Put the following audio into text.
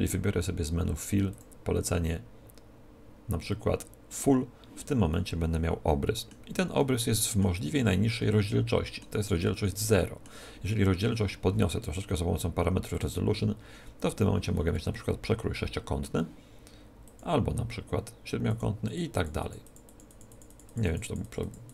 i wybiorę sobie z menu Fill polecenie na przykład Full. W tym momencie będę miał obrys. I ten obrys jest w możliwie najniższej rozdzielczości. To jest rozdzielczość 0. Jeżeli rozdzielczość podniosę troszeczkę za pomocą parametru Resolution, to w tym momencie mogę mieć na przykład przekrój sześciokątny, albo na przykład siedmiokątny i tak dalej. Nie wiem, czy to był